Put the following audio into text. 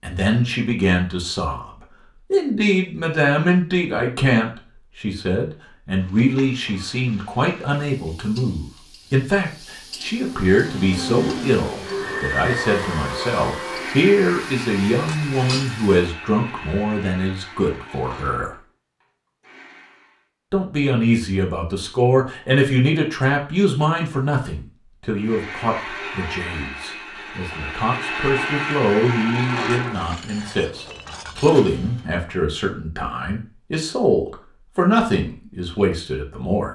And then she began to sob. "Indeed, madame, indeed I can't," she said, and really she seemed quite unable to move. In fact, she appeared to be so ill that I said to myself, "Here is a young woman who has drunk more than is good for her." Don't be uneasy about the score, and if you need a trap, use mine for nothing, till you have caught the jays. As Lecoq's purse was low, he did not insist. Clothing, after a certain time, is sold, for nothing is wasted at the morgue.